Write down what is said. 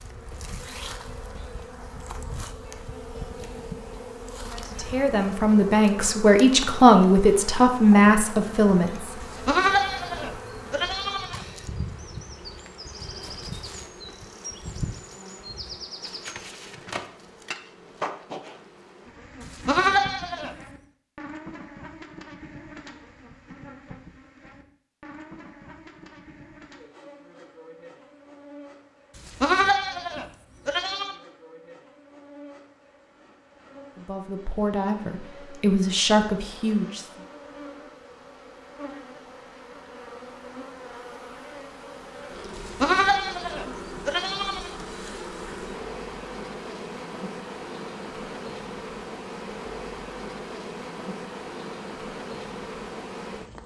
Tear them from the banks where each clung with its tough mass of filaments. Above the poor diver, it was a shark of huge.